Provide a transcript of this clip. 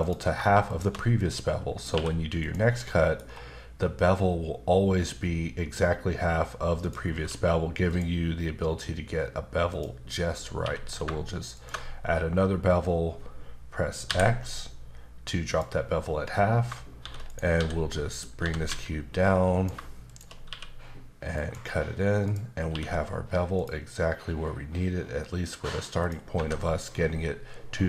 bevel to half of the previous bevel. So when you do your next cut, the bevel will always be exactly half of the previous bevel, giving you the ability to get a bevel just right. So we'll just add another bevel, press X to drop that bevel at half, and we'll just bring this cube down and cut it in, and we have our bevel exactly where we need it, at least with a starting point of us getting it to